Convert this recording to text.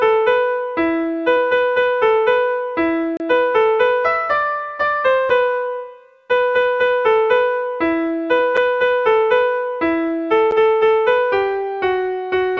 (no speech)